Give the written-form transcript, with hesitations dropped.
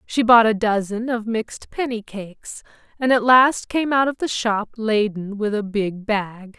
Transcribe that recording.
She bought a dozen of mixed penny cakes, and at last came out of the shop laden with a big bag.